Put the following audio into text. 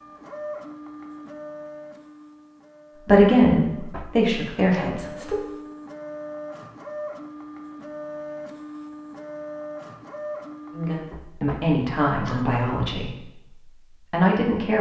But again, they shook their heads. Any times in biology, and I didn't care